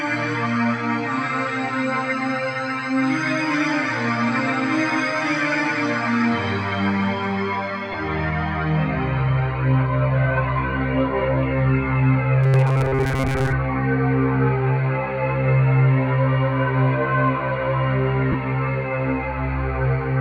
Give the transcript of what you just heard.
(no speech)